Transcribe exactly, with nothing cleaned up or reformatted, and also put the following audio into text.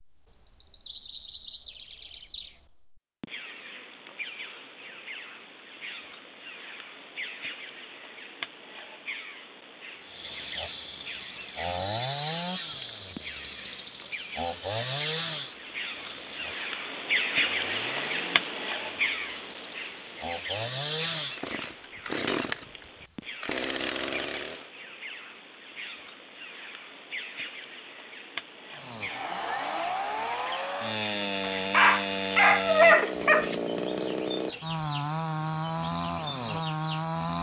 (no speech)